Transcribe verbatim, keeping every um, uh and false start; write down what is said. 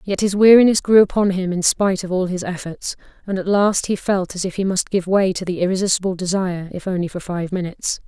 Yet his weariness grew upon him in spite of all his efforts, and at last he felt as if he must give way to the irresistible desire, if only for five minutes.